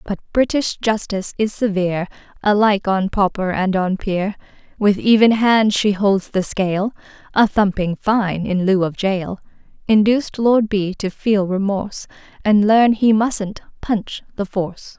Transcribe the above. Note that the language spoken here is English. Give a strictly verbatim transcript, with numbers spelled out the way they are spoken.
But British justice is severe, alike on pauper and on peer. With even hand she holds the scale, a thumping fine in lieu of jail. Induced Lord B to feel remorse, and learn he mustn't punch the force.